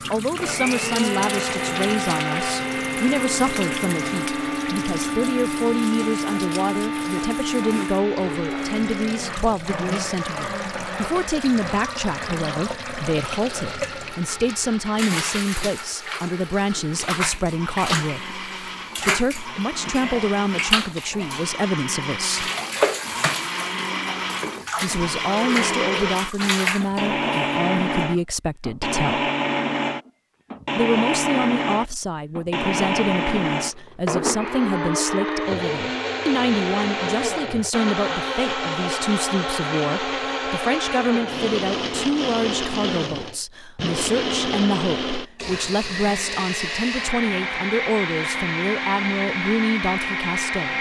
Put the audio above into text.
Although the summer sun lavished its rays on us, we never suffered from the heat, because 30 or 40 meters underwater, the temperature didn't go over 10 degrees, 12 degrees centigrade. Before taking the backtrack, however, they had halted and stayed some time in the same place, under the branches of a spreading cottonwood. The turf, much trampled around the trunk of the tree, was evidence of this. This was all Mr. Oberdoffer knew of the matter, and all he could be expected to tell. They were mostly on the offside, where they presented an appearance as if something had been slicked over them. In 1991, justly concerned about the fate of these two sloops of war, the French government fitted out 2 large cargo boats, the Search and the Hope, which left Brest on September 28th under orders from Rear Admiral Bruni d'Entrecasteaux.